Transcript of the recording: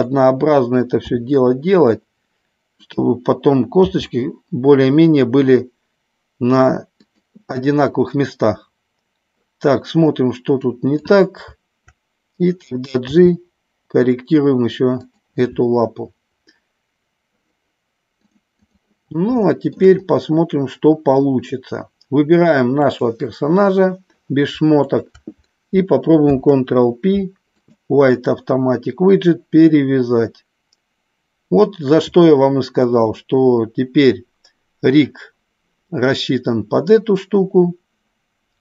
однообразно это все дело делать, чтобы потом косточки более-менее были на одинаковых местах. Так, смотрим, что тут не так. И тогда G корректируем еще эту лапу. Ну, а теперь посмотрим, что получится. Выбираем нашего персонажа без шмоток. И попробуем Ctrl-P, White Automatic Widget перевязать. Вот за что я вам и сказал, что теперь риг рассчитан под эту штуку.